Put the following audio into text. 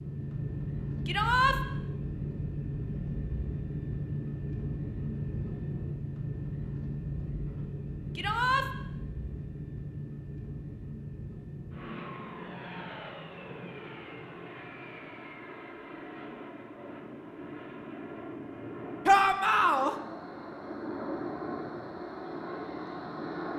Get off! Get off! Come on!